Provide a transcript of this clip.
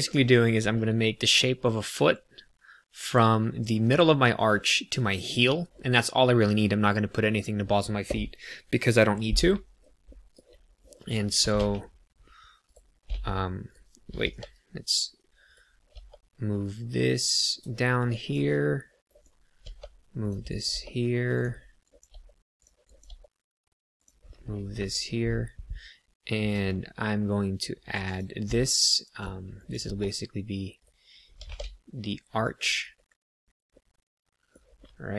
basically doing is I'm going to make the shape of a foot from the middle of my arch to my heel, and that's all I really need. I'm not going to put anything in the balls of my feet because I don't need to. And so, wait, let's move this down here, move this here, move this here, and I'm going to add this. This will basically be the arch, right?